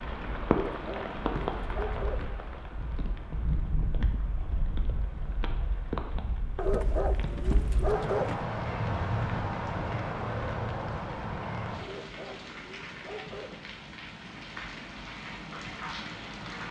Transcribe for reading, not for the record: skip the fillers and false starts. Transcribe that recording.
(no speech)